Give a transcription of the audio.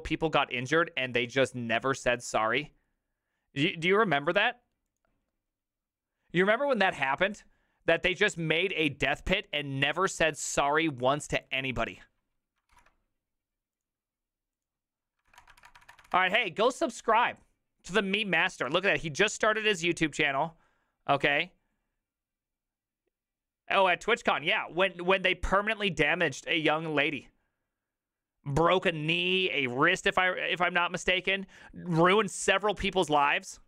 people got injured and they just never said sorry? Do you remember that? You remember when that happened? That they just made a death pit and never said sorry once to anybody. All right, hey, go subscribe to the Meme Master. Look at that. He just started his YouTube channel. Okay. Oh, at TwitchCon, yeah. When they permanently damaged a young lady. Broke a knee, a wrist, if I'm not mistaken. Ruined several people's lives.